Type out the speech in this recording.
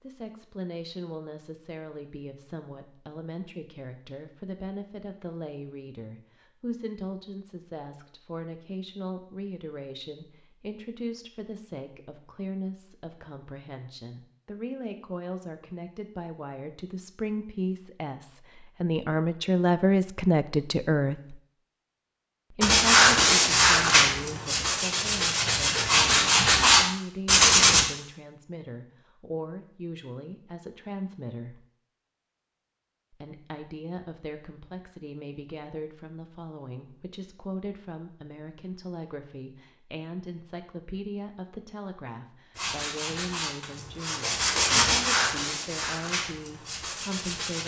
This explanation will necessarily be of somewhat elementary character for the benefit of the lay reader, whose indulgence is asked for an occasional reiteration introduced for the sake of clearness of comprehension. The relay coils are connected by wire to the spring piece S, and the armature lever is connected to earth. In practice, this is done by means of a special instrument terminating a moving transmitter, or usually as a transmitter. An idea of their complexity may be gathered from the following, which is quoted from American Telegraphy and Encyclopedia of the Telegraph by William Raven, Jr. Besides these, there are the compensating